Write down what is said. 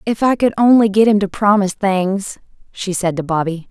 "If I could only get him to promise things," she said to Bobby.